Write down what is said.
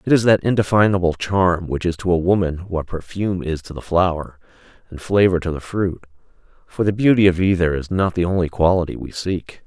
It is that indefinable charm which is to a woman what perfume is to the flower, and flavor to the fruit. For the beauty of either is not the only quality we seek.